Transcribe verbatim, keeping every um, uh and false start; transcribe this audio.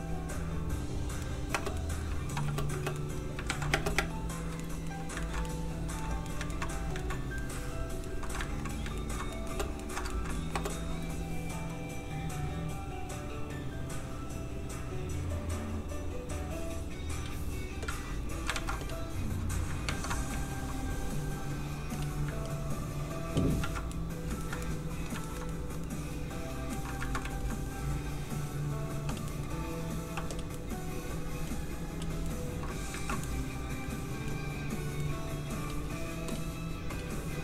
(no speech)